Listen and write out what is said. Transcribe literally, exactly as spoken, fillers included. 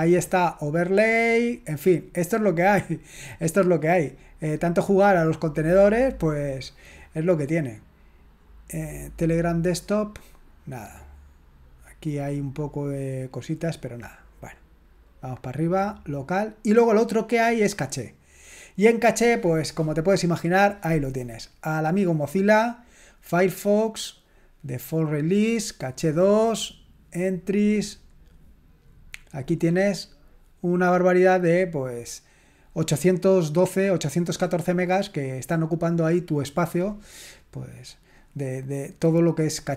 Ahí está Overlay, en fin, esto es lo que hay, esto es lo que hay. Eh, tanto jugar a los contenedores, pues es lo que tiene. Eh, Telegram Desktop, nada. Aquí hay un poco de cositas, pero nada. Bueno, vamos para arriba, local. Y luego lo otro que hay es caché. Y en caché, pues como te puedes imaginar, ahí lo tienes. Al amigo Mozilla, Firefox, Default Release, caché dos, Entries. Aquí tienes una barbaridad de pues ochocientos doce, ochocientos catorce megas que están ocupando ahí tu espacio, pues de, de todo lo que es caché.